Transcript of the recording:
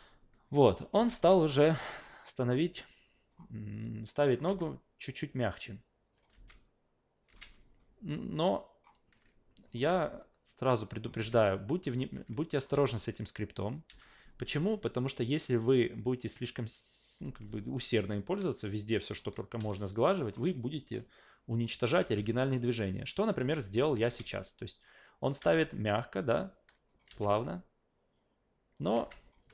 Вот, он стал уже ставить ногу чуть-чуть мягче. Но я сразу предупреждаю, будьте осторожны с этим скриптом. Почему? Потому что если вы будете слишком усердно им пользоваться, везде все, что только можно сглаживать, вы будете уничтожать оригинальные движения. Что, например, сделал я сейчас. То есть он ставит мягко, да, плавно, но